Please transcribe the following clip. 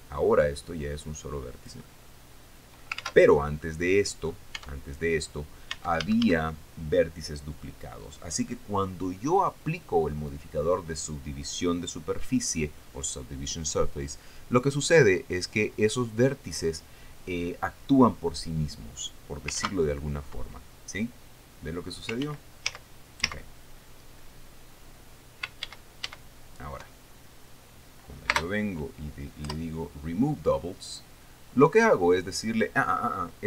Ahora esto ya es un solo vértice. Pero antes de esto, había vértices duplicados. Así que cuando yo aplico el modificador de subdivisión de superficie, o subdivision surface, lo que sucede es que esos vértices actúan por sí mismos, por decirlo de alguna forma. ¿Sí? ¿Ven lo que sucedió? Okay. Ahora, cuando yo vengo y le digo remove doubles, lo que hago es decirle,